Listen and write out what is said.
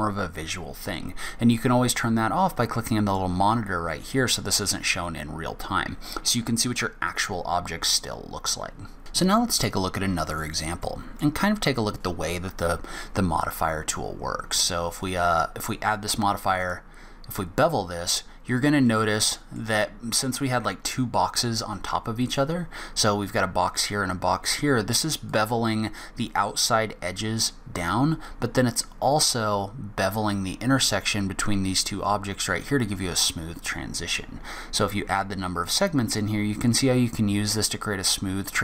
of a visual thing. And you can always turn that off by clicking on the little monitor right here so this isn't shown in real time. So you can see what your actual object still looks like. So now let's take a look at another example and kind of take a look at the way that the modifier tool works. So if we add this modifier, if we bevel this, you're going to notice that since we had like two boxes on top of each other, so we've got a box here and a box here, this is beveling the outside edges down, but then it's also beveling the intersection between these two objects right here to give you a smooth transition. So if you add the number of segments in here, you can see how you can use this to create a smooth transition